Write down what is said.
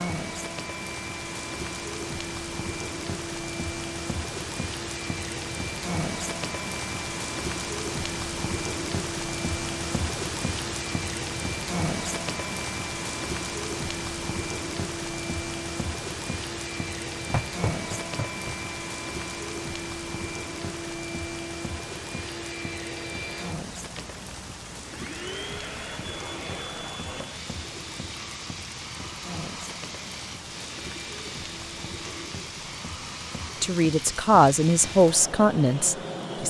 To read its cause in his host's countenance, he